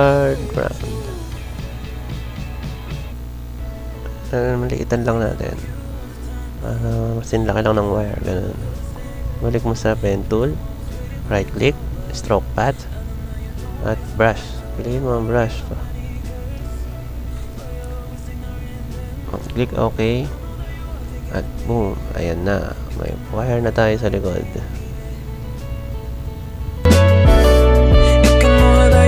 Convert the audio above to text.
Ground. Maliitan lang natin. Masinlaki lang ng wire. Ganun. Balik mo sa pen tool. Right click. Stroke path. At brush. Piliin mo ang brush pa. Click OK. At boom. Ayan na. May wire na tayo sa likod.